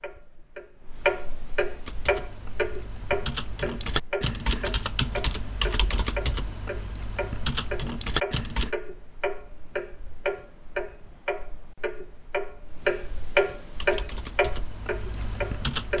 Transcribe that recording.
(no speech)